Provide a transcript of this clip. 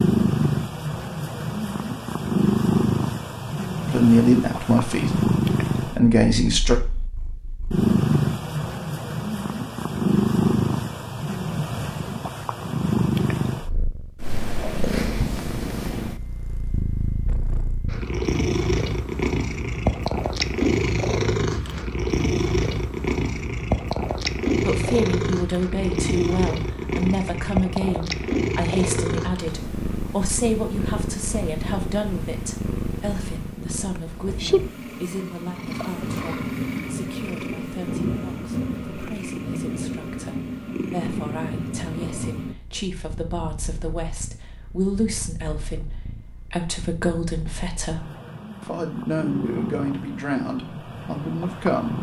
Nearly at my feet and gazing straight. But fearing he would obey too well and never come again, I hastily added, "Or say what you have to say and have done with it. Elphin, the son of Gwydion, is in the land of Ardheg, secured by 30 blocks for praising his instructor. Therefore I, Taliesin, chief of the bards of the West, will loosen Elphin out of a golden fetter." If I'd known we were going to be drowned, I wouldn't have come.